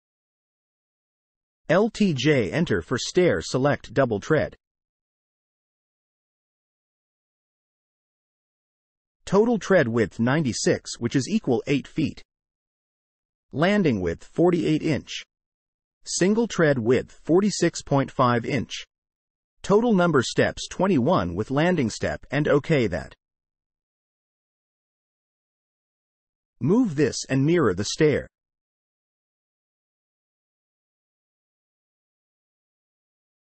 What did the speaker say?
LTJ enter for stair select double tread. Total tread width 96, which is equal 8 feet. Landing width 48 inch. Single tread width 46.5 inch. Total number steps 21 with landing step and OK that. Move this and mirror the stair.